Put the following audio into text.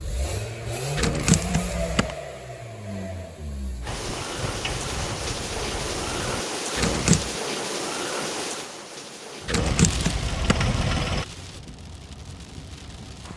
(no speech)